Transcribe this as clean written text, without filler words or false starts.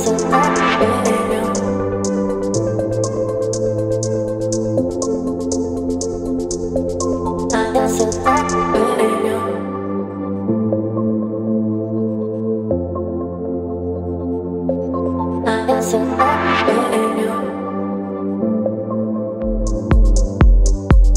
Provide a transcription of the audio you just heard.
(no speech)